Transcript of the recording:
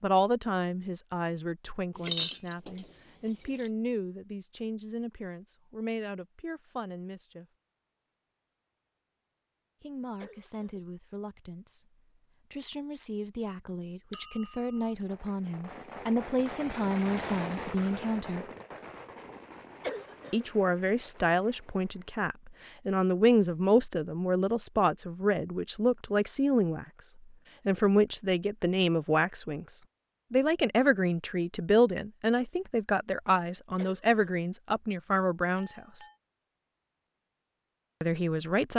But all the time his eyes were twinkling and snapping, and Peter knew that these changes in appearance were made out of pure fun and mischief. King Mark assented with reluctance. Tristram received the accolade which conferred knighthood upon him, and the place and time were assigned for the encounter. Each wore a very stylish pointed cap, and on the wings of most of them were little spots of red which looked like sealing wax, and from which they get the name of waxwings. They like an evergreen tree to build in, and I think they've got their eyes on those evergreens up near Farmer Brown's house. Whether he was right